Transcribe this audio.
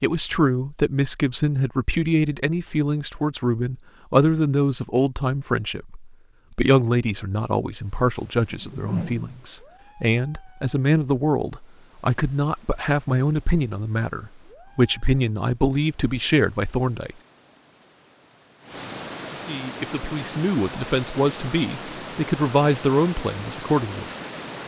It was true that Miss Gibson had repudiated any feelings towards Reuben other than those of old-time friendship, but young ladies are not always impartial judges of their own feelings, and, as a man of the world, I could not but have my own opinion on the matter, which opinion I believed to be shared by Thorndyke. See, if the police knew what the defense was to be, they could revise their own plans accordingly.